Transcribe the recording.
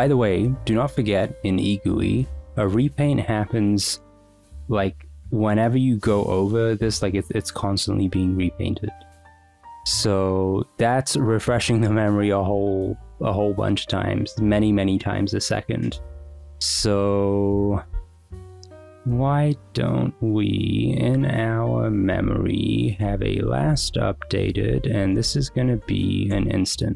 By the way, do not forget, in eGUI, a repaint happens like whenever you go over this, like it's constantly being repainted. So that's refreshing the memory a whole bunch of times, many times a second. So why don't we, in our memory, have a last updated, and this is going to be an instant.